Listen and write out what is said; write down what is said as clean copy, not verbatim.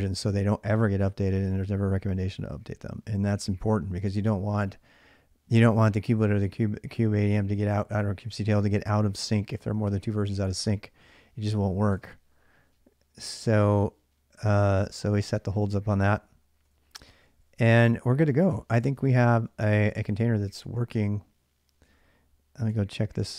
and so they don't ever get updated, and there's never a recommendation to update them. And that's important because you don't want the kubelet or the kubeadm to get out, or kubectl to get out of sync. If there are more than 2 versions out of sync, it just won't work. So so we set the holds up on that, and we're good to go. I think we have a container that's working. Let me go check this